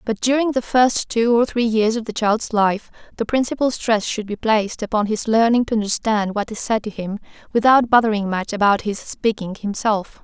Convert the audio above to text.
But during the first 2 or 3 years of the child's life, the principal stress should be placed upon his learning to understand what is said to him without bothering much about his speaking himself.